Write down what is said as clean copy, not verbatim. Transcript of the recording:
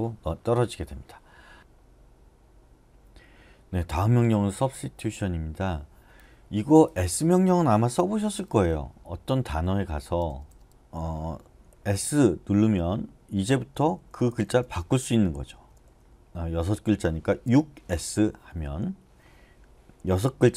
떨어지게 됩니다. 네, 다음 명령은 substitution입니다. 이거 S 명령은 아마 써보셨을 거예요. 어떤 단어에 가서 S 누르면 이제부터 그 글자를 바꿀 수 있는 거죠. 6글자니까 6S 하면 6글자